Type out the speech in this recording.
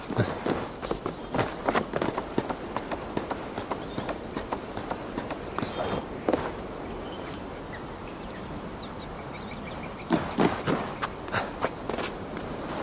(no speech)